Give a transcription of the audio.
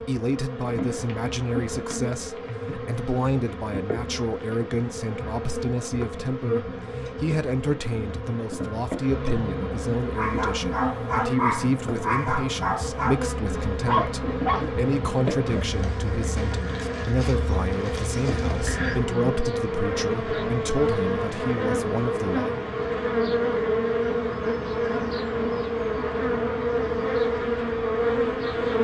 Elated by this imaginary success, and blinded by a natural arrogance and obstinacy of temper, he had entertained the most lofty opinion of his own erudition, and he received with impatience, mixed with contempt, any contradiction to his sentiments. Another friar of the same house interrupted the preacher and told him that he was one of the law.